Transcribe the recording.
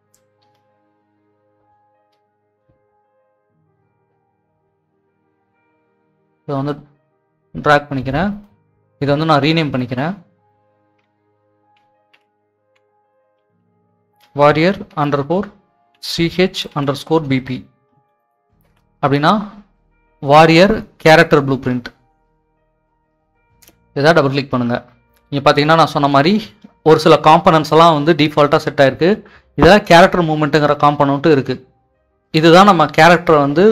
இதை வந்து ட்ராக் பண்ணிக்கிறேன். இதை வந்து நான் ரீநேம் பண்ணிக்கிறேன். warrior_ch_bp அப்படின்னா வாரியர் கேரக்டர் ப்ளூ பிரிண்ட். இதை டபுள் கிளிக் பண்ணுங்க. இங்கே பார்த்தீங்கன்னா நான் சொன்ன மாதிரி ஒரு சில காம்பனன்ட்ஸ் எல்லாம் வந்து டிஃபால்ட்டாக செட் ஆயிருக்கு. இதில் கேரக்டர் மூவ்மெண்ட்டுங்கிற காம்பனண்ட்டும் இருக்குது. இதுதான் நம்ம கேரக்டரை வந்து